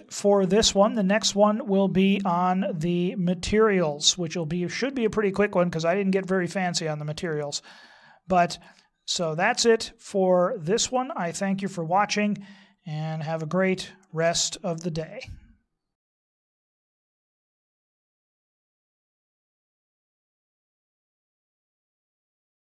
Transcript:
for this one. The next one will be on the materials, which should be a pretty quick one because I didn't get very fancy on the materials. But so that's it for this one. I thank you for watching and have a great rest of the day.